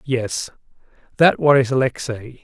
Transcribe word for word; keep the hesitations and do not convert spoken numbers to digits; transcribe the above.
Yes, that worries Alexei.